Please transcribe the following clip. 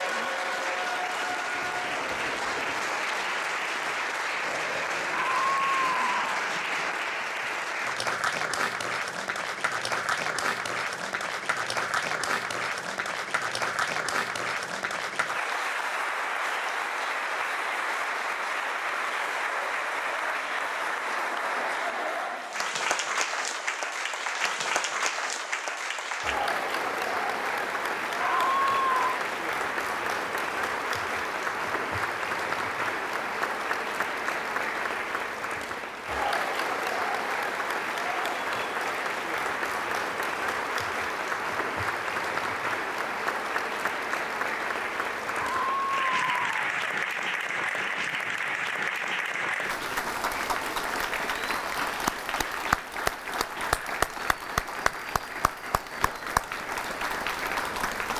(no speech)